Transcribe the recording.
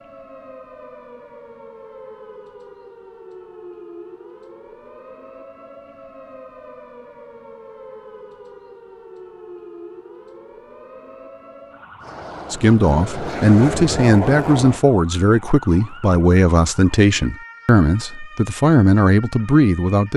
skimmed off, and moved his hand backwards and forwards very quickly by way of ostentation. Experiments that the firemen are able to breathe without